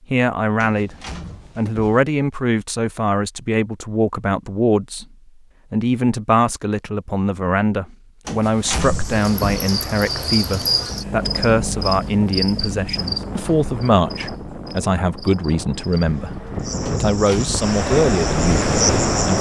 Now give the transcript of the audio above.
Here I rallied, and had already improved so far as to be able to walk about the wards, and even to bask a little upon the veranda, when I was struck down by enteric fever, that curse of our Indian possessions. The 4th of March, as I have good reason to remember, that I rose somewhat earlier than usual, and